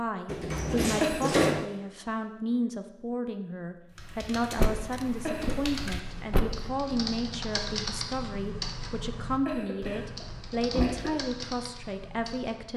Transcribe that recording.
I, who might possibly have found means of boarding her, had not our sudden disappointment and the appalling nature of the discovery which accompanied it laid entirely prostrate every activity